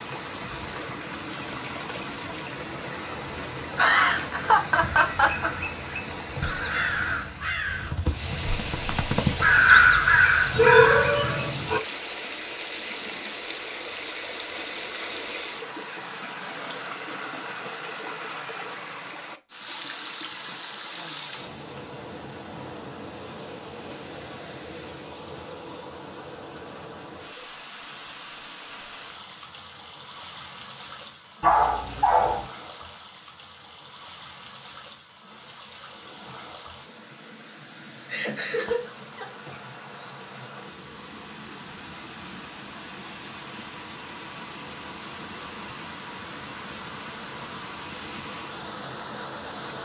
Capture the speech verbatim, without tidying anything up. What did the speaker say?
(no speech)